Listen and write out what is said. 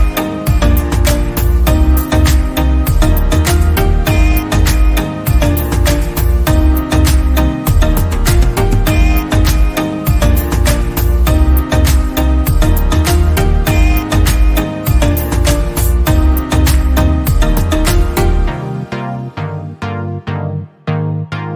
(no speech)